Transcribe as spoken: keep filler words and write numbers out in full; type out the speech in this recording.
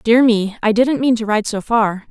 Dear me, I didn't mean to ride so far.